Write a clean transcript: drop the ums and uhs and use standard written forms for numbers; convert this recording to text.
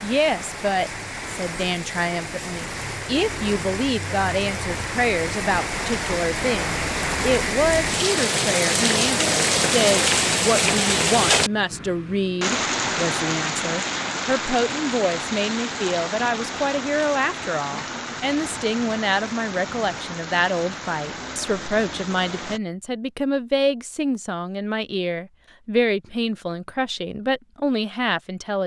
Yes, but, said Dan triumphantly, if you believe God answered prayers about particular things, it was Peter's prayer he answered. Said, "What do you want, Master Reed?" was the answer. Her potent voice made me feel that I was quite a hero after all, and the sting went out of my recollection of that old fight. This reproach of my dependence had become a vague sing-song in my ear, very painful and crushing, but only half intelligible.